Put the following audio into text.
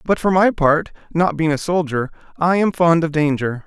But for my part, not being a soldier, I am fond of danger.